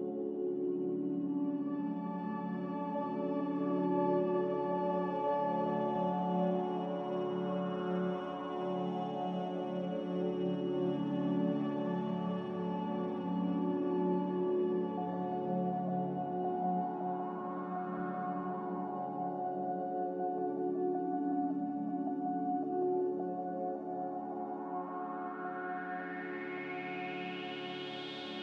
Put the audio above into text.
(no speech)